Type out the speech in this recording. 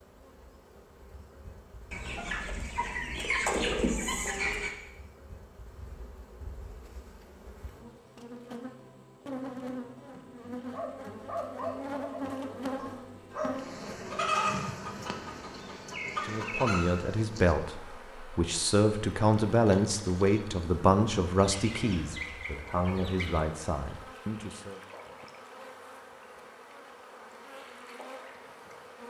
A poniard at his belt, which served to counterbalance the weight of the bunch of rusty keys that hung at his right side.